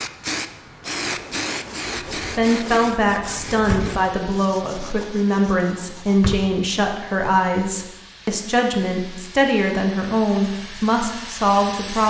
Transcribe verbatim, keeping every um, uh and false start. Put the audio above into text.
then fell back stunned by the blow of quick remembrance, and Jane shut her eyes. His judgment, steadier than her own, must solve the problem.